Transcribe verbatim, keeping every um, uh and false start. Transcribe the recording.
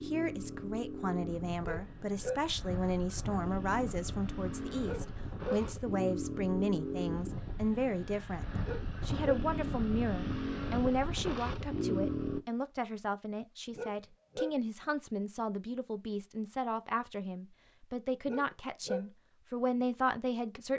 Here is great quantity of amber, but especially when any storm arises from towards the east, whence the waves bring many things, and very different. She had a wonderful mirror, and whenever she walked up to it, and looked at herself in it, she said, King and his huntsmen saw the beautiful beast and set off after him, but they could not catch him, for when they thought they had certainly